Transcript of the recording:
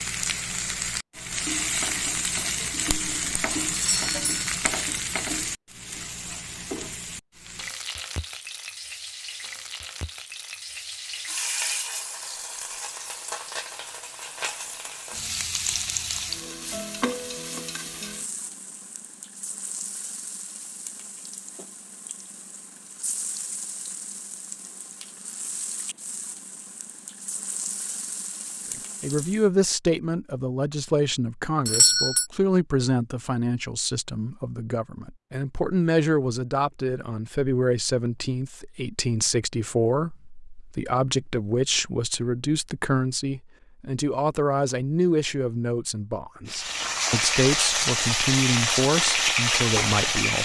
A review of this statement of the legislation of Congress will clearly present the financial system of the government. An important measure was adopted on February 17, 1864, the object of which was to reduce the currency and to authorize a new issue of notes and bonds. Its dates were continued in force until they might be altered.